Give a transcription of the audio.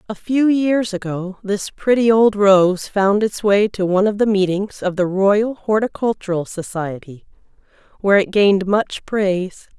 A few years ago, this pretty old rose found its way to one of the meetings of the Royal Horticultural Society, where it gained much praise.